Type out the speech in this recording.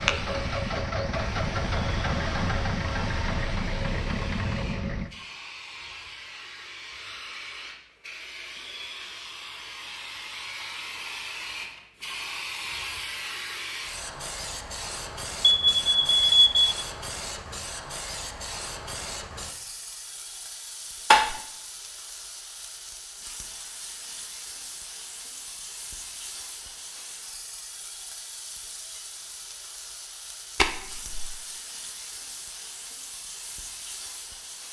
(no speech)